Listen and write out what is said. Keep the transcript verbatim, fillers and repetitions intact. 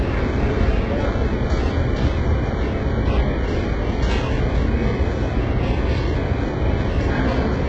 (no speech)